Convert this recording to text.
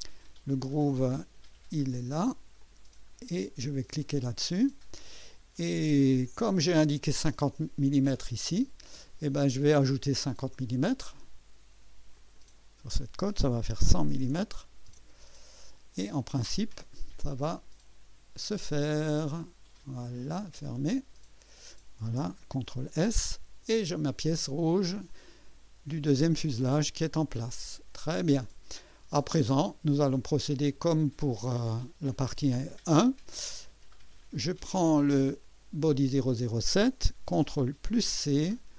Le groove, il est là. Et je vais cliquer là-dessus. Et comme j'ai indiqué 50 mm ici, eh ben, je vais ajouter 50 mm. Sur cette cote, ça va faire 100 mm. Et en principe, ça va se faire. Voilà, fermé. Voilà, CTRL S. Et j'ai ma pièce rouge du deuxième fuselage qui est en place. Très bien. À présent, nous allons procéder comme pour la partie 1. Je prends le body 007, CTRL plus C,